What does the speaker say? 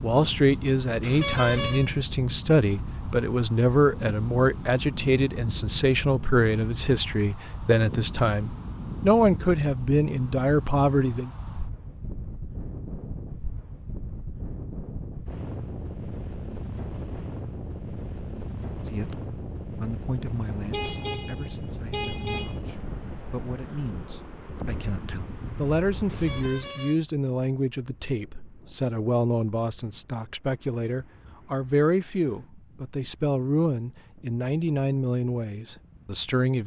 Wall Street is at any time an interesting study, but it was never at a more agitated and sensational period of its history than at this time. No one could have been in dire poverty than See it, on the point of my lance, ever since I have been on watch. But what it means, I cannot tell. The letters and figures used in the language of the tape, said a well-known Boston stock speculator, are very few, but they spell ruin in 99 million ways. The stirring